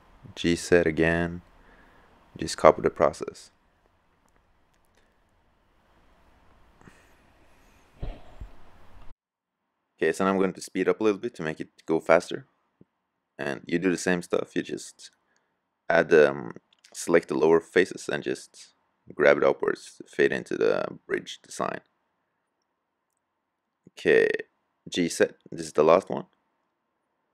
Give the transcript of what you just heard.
G set again. Just copy the process. Okay, so now I'm going to speed up a little bit to make it go faster. And you do the same stuff. You just add, select the lower faces and just grab it upwards to fade into the bridge design. Okay, G set. This is the last one.